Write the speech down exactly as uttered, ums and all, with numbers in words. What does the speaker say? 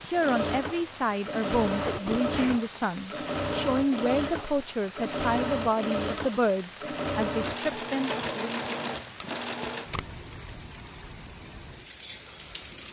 Here on every side are bones bleaching in the sun, showing where the poachers had piled the bodies of the birds as they stripped them of